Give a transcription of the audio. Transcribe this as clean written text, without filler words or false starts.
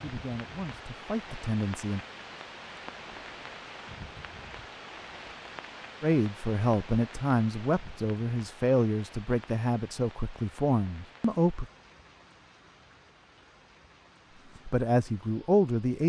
He began at once to fight the tendency and prayed for help, and at times wept over his failures to break the habit so quickly formed. But as he grew older, the